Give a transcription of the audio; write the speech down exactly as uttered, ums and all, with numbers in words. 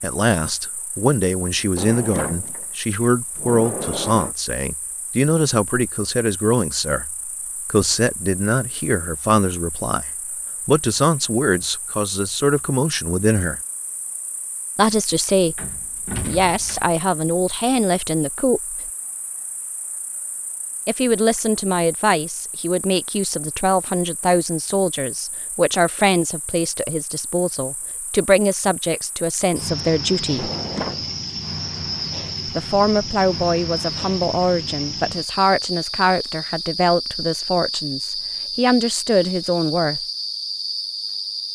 At last, one day when she was in the garden, she heard poor old Toussaint saying, "Do you notice how pretty Cosette is growing, sir?" Cosette did not hear her father's reply, but Toussaint's words caused a sort of commotion within her. "That is to say, yes, I have an old hen left in the coop. If he would listen to my advice, he would make use of the twelve hundred thousand soldiers which our friends have placed at his disposal to bring his subjects to a sense of their duty." The former ploughboy was of humble origin, but his heart and his character had developed with his fortunes. He understood his own worth.